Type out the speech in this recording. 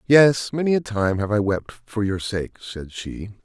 "Yes, many a time have I wept for your sake," said she.